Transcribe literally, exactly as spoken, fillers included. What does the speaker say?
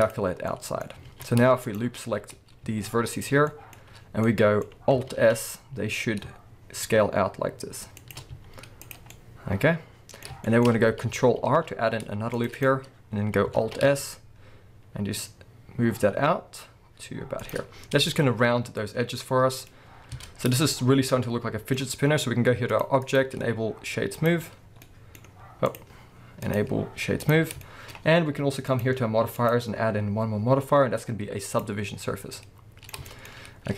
calculate outside. So now if we loop select these vertices here and we go Alt S, they should scale out like this. Okay, and then we're going to go Control R to add in another loop here, and then go Alt S and just move that out to about here. That's just going to round those edges for us. So this is really starting to look like a fidget spinner. So we can go here to our object, enable shade smooth. Oh, enable shade smooth. And we can also come here to our modifiers and add in one more modifier, and that's going to be a subdivision surface.